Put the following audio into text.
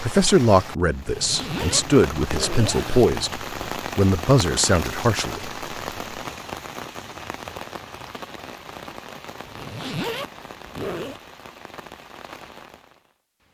Professor Locke read this and stood with his pencil poised when the buzzer sounded harshly.